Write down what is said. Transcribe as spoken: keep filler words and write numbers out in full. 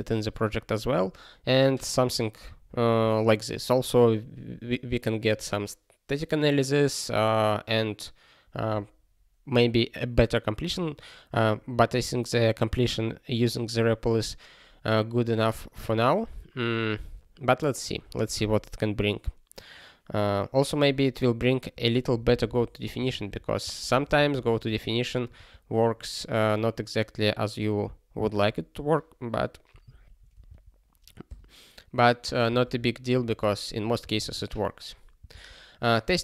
in the project as well, and something uh, like this. Also, we, we can get some static analysis uh, and uh, maybe a better completion, uh, but I think the completion using the R E P L is uh, good enough for now. Mm, but let's see, let's see what it can bring. Uh, also, maybe it will bring a little better go-to definition, because sometimes go-to definition works uh, not exactly as you would like it to work, but but uh, not a big deal, because in most cases it works. Uh,